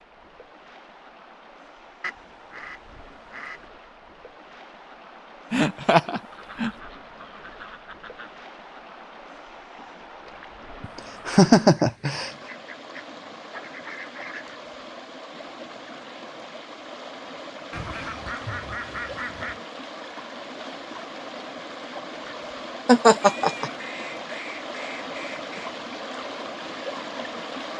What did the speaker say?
(no speech)